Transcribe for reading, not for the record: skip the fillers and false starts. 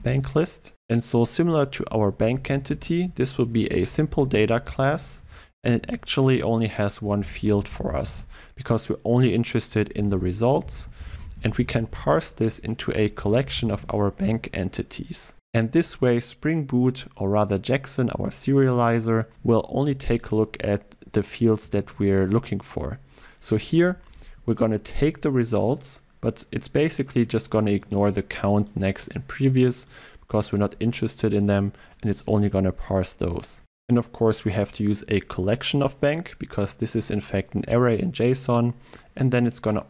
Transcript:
bank list. And so similar to our bank entity, this will be a simple data class, and it actually only has one field for us because we're only interested in the results, and we can parse this into a collection of our bank entities. And this way Spring Boot, or rather Jackson, our serializer, will only take a look at the fields that we're looking for. So here we're going to take the results, but it's basically just going to ignore the count, next, and previous because we're not interested in them, and it's only going to parse those. And of course we have to use a collection of bank because this is in fact an array in JSON, and then it's going to